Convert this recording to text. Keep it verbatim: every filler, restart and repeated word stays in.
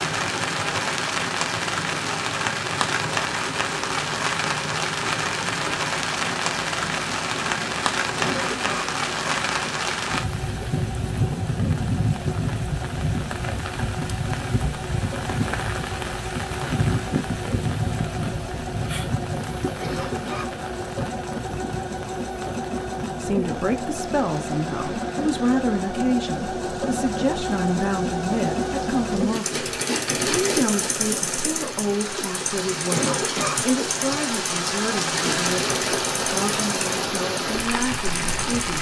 Seemed to break the spell somehow. It was rather an occasion. The suggestion I'm bound to admit had come from Margaret. Coming down the street, a poor old half-witted woman, in its driveway deserted to the river, walking to the hill and laughing and speaking